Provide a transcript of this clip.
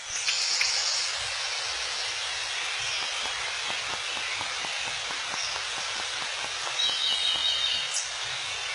(no speech)